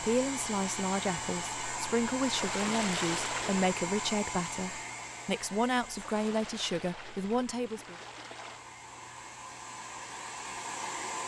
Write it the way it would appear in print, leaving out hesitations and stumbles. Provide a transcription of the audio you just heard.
Peel and slice large apples, sprinkle with sugar and lemon juice and make a rich egg batter. Mix 1 ounce of granulated sugar with 1 tablespoon.